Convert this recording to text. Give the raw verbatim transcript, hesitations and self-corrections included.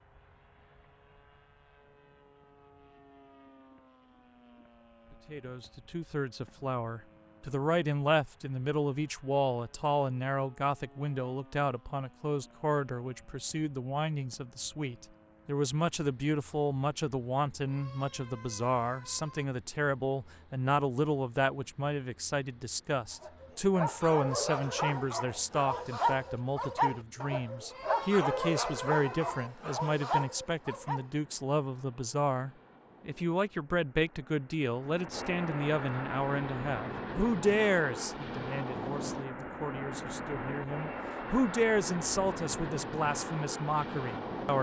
Potatoes to two-thirds of flour. To the right and left, in the middle of each wall, a tall and narrow Gothic window looked out upon a closed corridor which pursued the windings of the suite. There was much of the beautiful, much of the wanton, much of the bizarre, something of the terrible, and not a little of that which might have excited disgust. To and fro in the seven chambers there stalked, in fact, a multitude of dreams. Here the case was very different, as might have been expected from the Duke's love of the bizarre. If you like your bread baked a good deal, let it stand in the oven an hour and a half. Who dares, he demanded hoarsely of the courtiers who stood near him, who dares insult us with this blasphemous mockery?